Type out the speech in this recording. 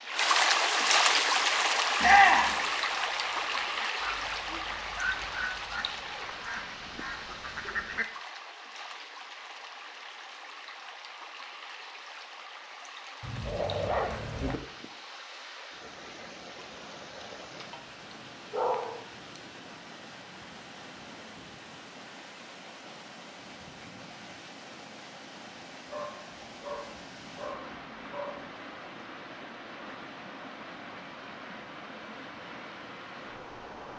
(no speech)